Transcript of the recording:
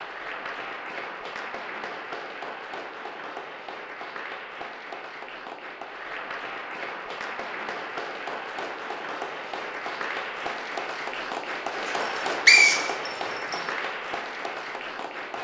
(no speech)